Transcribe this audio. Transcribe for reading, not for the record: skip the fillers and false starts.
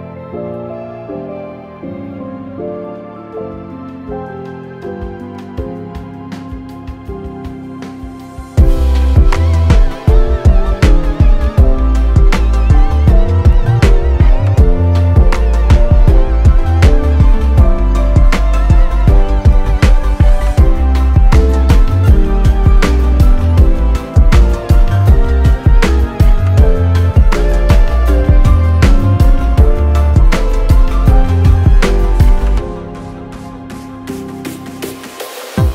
(no speech)